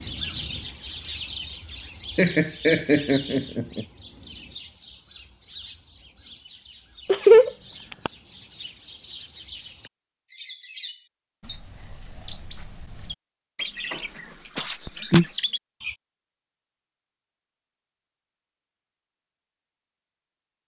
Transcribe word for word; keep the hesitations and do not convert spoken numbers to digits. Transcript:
(no speech)